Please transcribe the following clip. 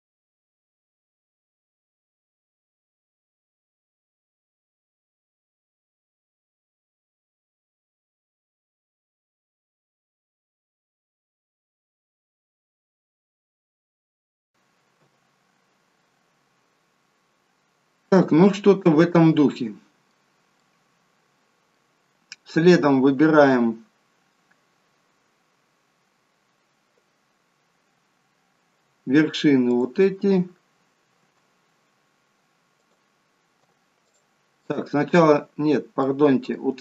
Так, ну что-то в этом духе. Следом выбираем вершины вот эти. Так, сначала, нет, пардоньте, вот